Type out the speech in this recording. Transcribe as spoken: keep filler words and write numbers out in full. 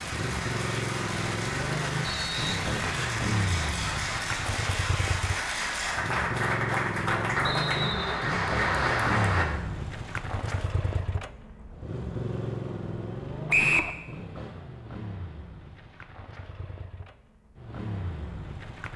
(no speech)